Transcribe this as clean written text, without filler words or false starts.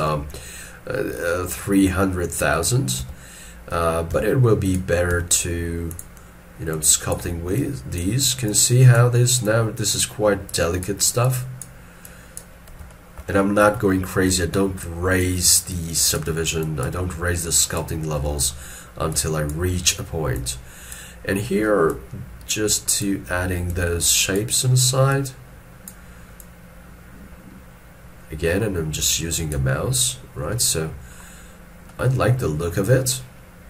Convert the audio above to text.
300,000, but it will be better to, you know, sculpting with these. Can you see how this is quite delicate stuff, and I'm not going crazy. I don't raise the subdivision, I don't raise the sculpting levels until I reach a point. And here, just to adding those shapes on the side again, and I'm just using a mouse, right? So I like the look of it.